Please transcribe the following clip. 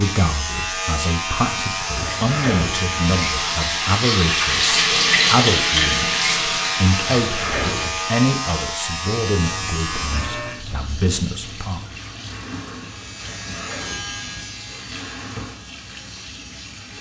regarded as a practically unlimited number of avaricious adult units incapable of any other subordinate groupings than business partners.